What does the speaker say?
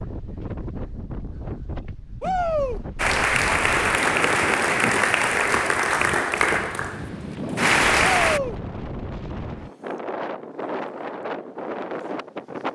(no speech)